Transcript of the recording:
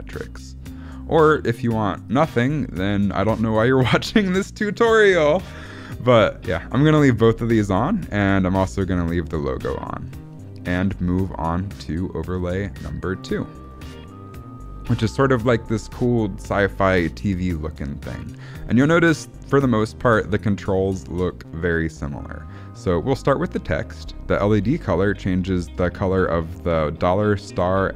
metrics. Or if you want nothing, then I don't know why you're watching this tutorial. But yeah, I'm gonna leave both of these on, and I'm also gonna leave the logo on. And move on to overlay number 2, which is sort of like this cool sci-fi TV looking thing. And you'll notice, for the most part, the controls look very similar. So we'll start with the text. The LED color changes the color of the $,